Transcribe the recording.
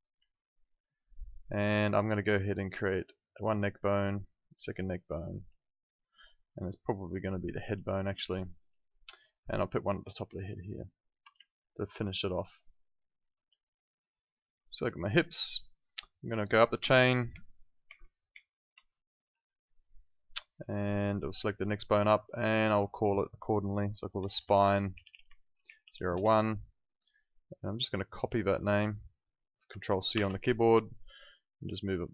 And I'm going to go ahead and create one neck bone, second neck bone, and it's probably going to be the head bone actually, and I'll put one at the top of the head here to finish it off. So look at my hips. I'm going to go up the chain and I'll select the next bone up and I'll call it accordingly. So I'll call the spine 01, and I'm just going to copy that name, Control C on the keyboard, and just move it